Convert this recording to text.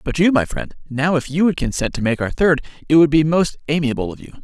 But you, my friend, now if you would consent to make our third, it would be most amiable of you.